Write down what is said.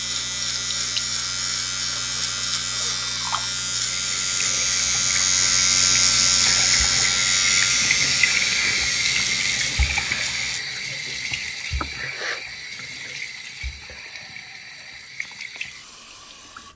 (no speech)